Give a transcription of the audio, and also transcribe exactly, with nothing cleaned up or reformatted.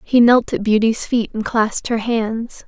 He knelt at Beauty's feet and clasped her hands.